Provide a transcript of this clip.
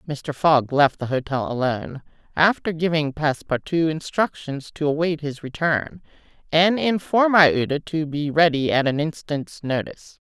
Mr. Fogg left the hotel alone, after giving Passepartout instructions to await his return, and inform Aouda to be ready at an instant's notice.